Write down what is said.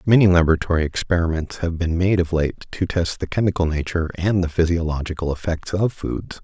Many laboratory experiments have been made of late to test the chemical nature and the physiological effects of foods.